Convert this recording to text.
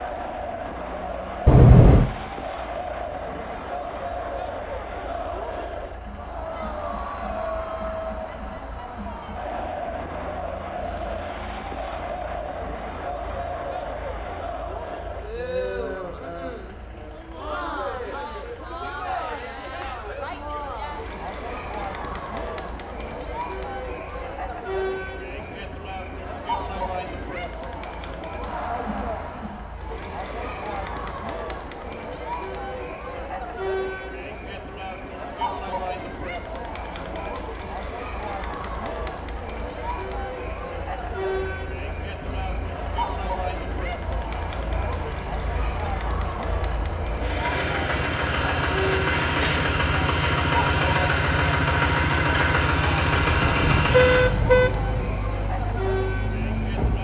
(no speech)